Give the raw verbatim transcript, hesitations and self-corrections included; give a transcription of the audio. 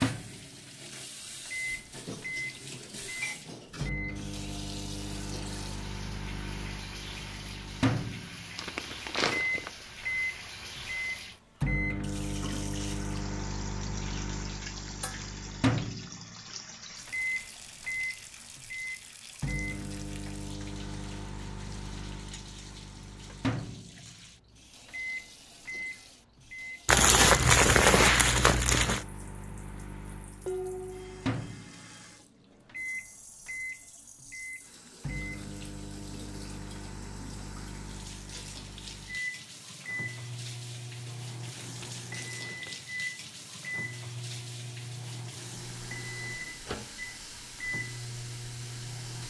(no speech)